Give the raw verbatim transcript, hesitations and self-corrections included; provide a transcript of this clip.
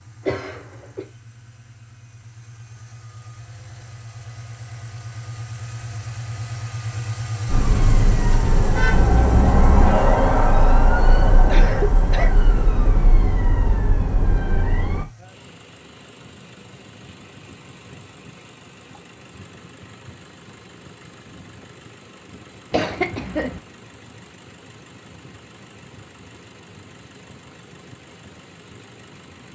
(no speech)